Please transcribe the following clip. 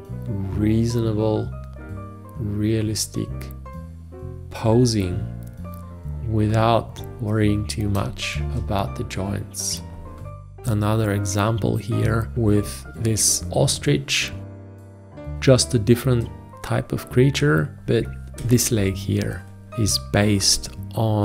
reasonable, realistic posing without worrying too much about the joints. Another example here with this ostrich, just a different type of creature, but this leg here is based on